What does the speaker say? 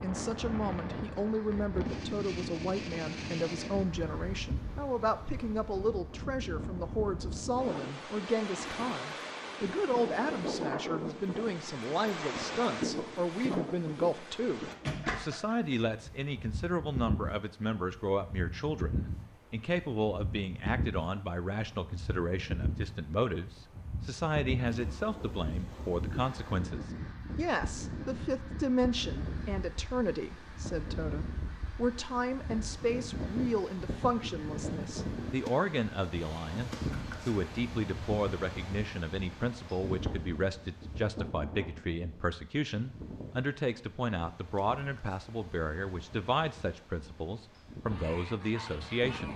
In such a moment, he only remembered that Toto was a white man and of his own generation. How about picking up a little treasure from the hordes of Solomon or Genghis Khan? The good old Atom Smasher has been doing some lively stunts, or we'd have been engulfed too. Society lets any considerable number of its members grow up mere children. Incapable of being acted on by rational consideration of distant motives, society has itself to blame for the consequences. Yes, the fifth dimension and eternity, said Toto, where time and space reel into functionlessness. The organ of the Alliance, who would deeply deplore the recognition of any principle which could be wrested to justify bigotry and persecution, undertakes to point out the broad and impassable barrier which divides such principles from those of the Association.